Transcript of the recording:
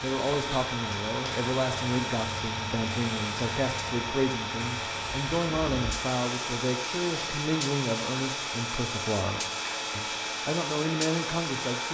They were always talking in a row, everlastingly gossiping, bantering, and sarcastically praising things, and going on in a style which was a curious commingling of earnest and perfect love. I don't know any man in Congress like